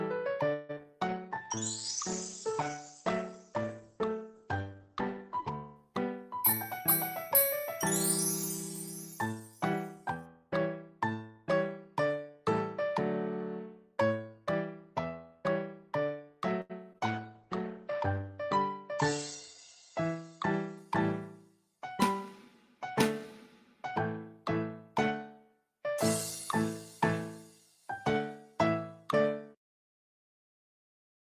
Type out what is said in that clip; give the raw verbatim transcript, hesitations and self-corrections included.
(no speech)